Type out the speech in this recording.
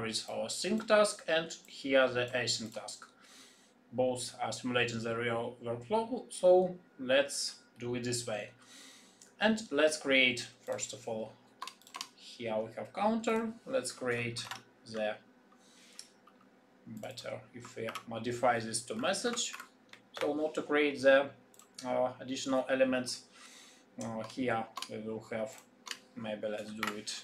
is our sync task, and here the async task. Both are simulating the real workflow, so let's do it this way. And let's create, first of all, here we have counter. Let's create the, better if we modify this to message, so not to create the additional elements. Here we will have, maybe let's do it